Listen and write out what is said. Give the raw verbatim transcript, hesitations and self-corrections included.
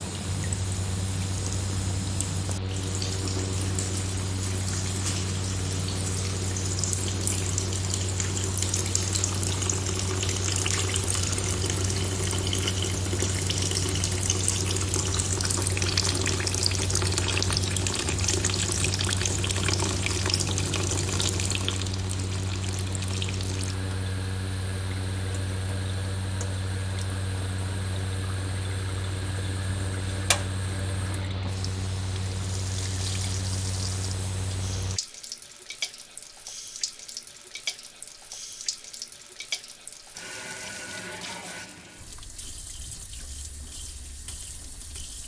(no speech)